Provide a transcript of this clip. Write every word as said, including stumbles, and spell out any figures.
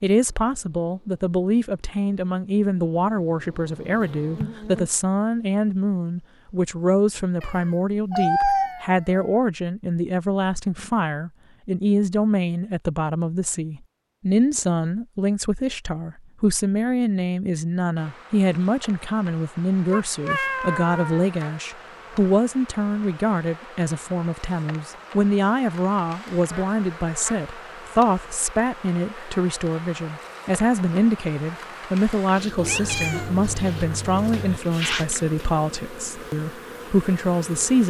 It is possible that the belief obtained among even the water worshippers of Eridu that the sun and moon, which rose from the primordial deep, had their origin in the everlasting fire in Ea's domain at the bottom of the sea. Ninsun links with Ishtar, whose Sumerian name is Nana. He had much in common with Ningirsu, a god of Lagash, who was in turn regarded as a form of Tammuz. When the eye of Ra was blinded by Set, Thoth spat in it to restore vision. As has been indicated, the mythological system must have been strongly influenced by city politics, who controls the seasons